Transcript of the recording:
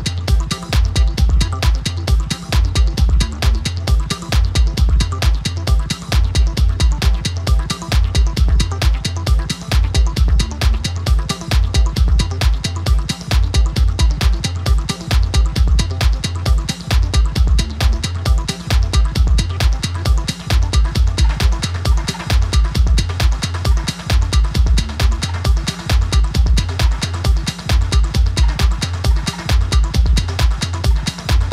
(no speech)